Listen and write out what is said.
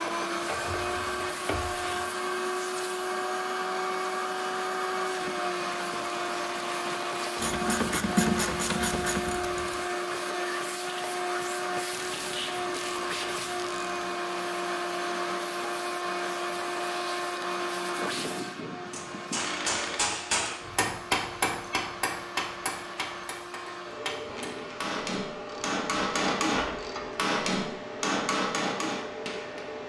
(no speech)